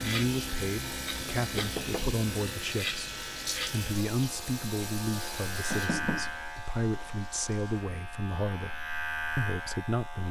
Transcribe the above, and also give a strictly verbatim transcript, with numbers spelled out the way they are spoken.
Money was paid, the captains were put on board the ships, and to the unspeakable relief of the citizens, the pirate fleet sailed away from the harbor. Their hopes had not been